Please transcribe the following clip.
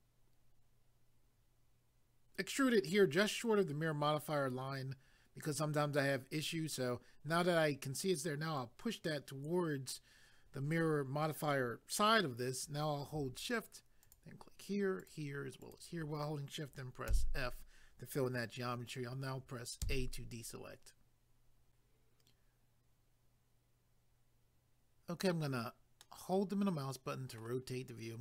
extrude it here just short of the mirror modifier line, because sometimes I have issues. So now that I can see it's there, now I'll push that towards the mirror modifier side of this. Now I'll hold shift, then click here, here, as well as here while holding shift, and press F to fill in that geometry. I'll now press A to deselect. Okay, I'm gonna hold the middle mouse button to rotate the view.